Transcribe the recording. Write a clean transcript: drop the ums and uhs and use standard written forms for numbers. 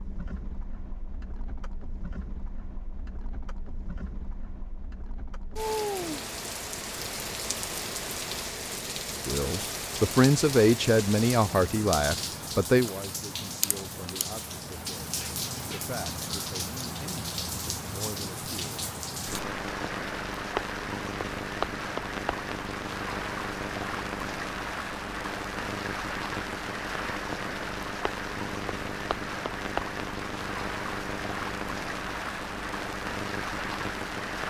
The friends of H had many a hearty laugh, but they wisely concealed from the objects of theirs the fact that they knew anything more than